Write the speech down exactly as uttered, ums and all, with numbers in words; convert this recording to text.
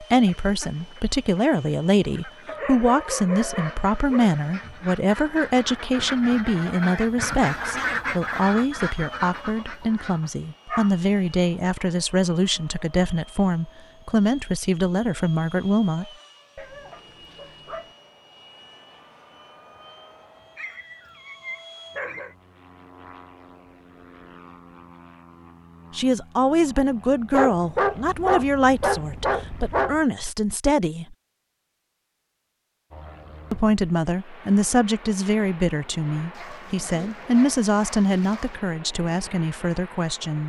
Any person, particularly a lady, who walks in this improper manner, whatever her education may be in other respects, will always appear awkward and clumsy. On the very day after this resolution took a definite form, Clement received a letter from Margaret Wilmot. She has always been a good girl, not one of your light sort, but earnest and steady. Appointed mother, and the subject is very bitter to me, he said, and Missus Austen had not the courage to ask any further questions.